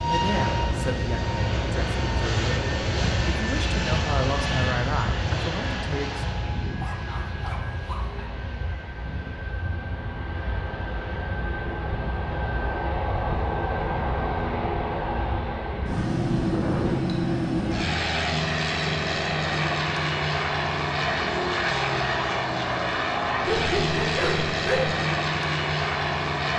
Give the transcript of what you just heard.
And yeah, said the young man, addressing his earlier. If you wish to know how I lost my right eye, I shall have to take...